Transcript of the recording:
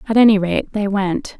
At any rate, they went.